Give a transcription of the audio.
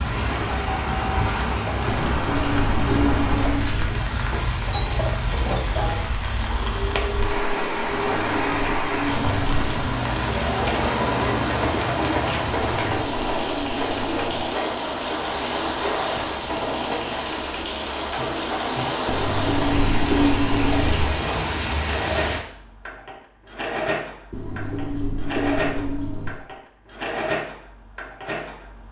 (no speech)